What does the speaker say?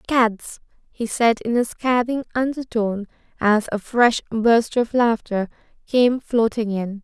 "Cats," he said in a scathing undertone, as a fresh burst of laughter came floating in.